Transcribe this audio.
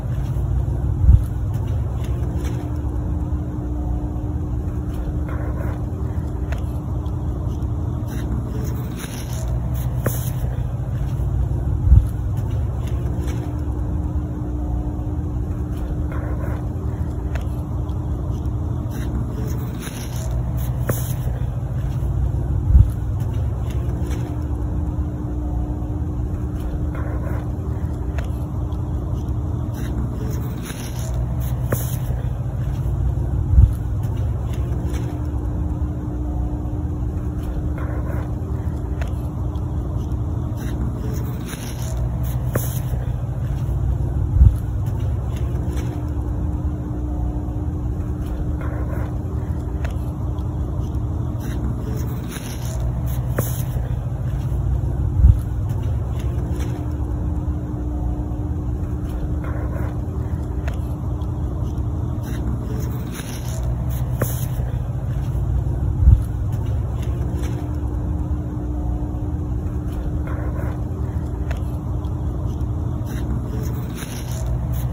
(no speech)